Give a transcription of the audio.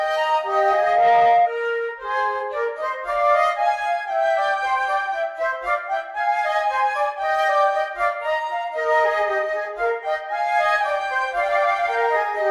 (no speech)